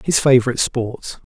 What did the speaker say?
his favourite sport.